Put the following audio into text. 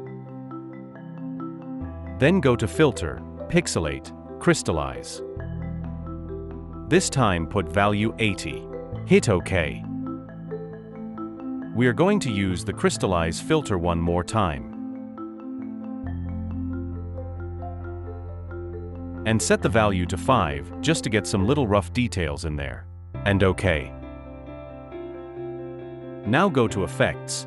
Then go to Filter, Pixelate, Crystallize. This time put value 80. Hit OK. We are going to use the Crystallize filter one more time. And set the value to 5, just to get some little rough details in there. And OK. Now go to Effects,